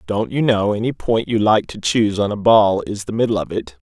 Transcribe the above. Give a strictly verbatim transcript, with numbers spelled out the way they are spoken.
Don't you know any point you like to choose on a ball is the middle of it?